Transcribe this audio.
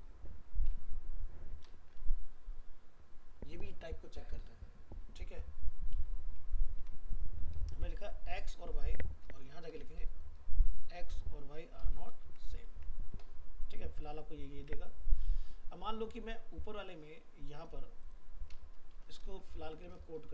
ये भी टाइप को चेक करता है, ठीक है। हमने लिखा x और y और यहाँ जाके लिखेंगे x और y आर नॉट सेम, ठीक है। फिलहाल आपको ये देगा। अब मान लो कि मैं ऊपर वाले में यहाँ पर इसको फिलहाल के लिए मैं कोड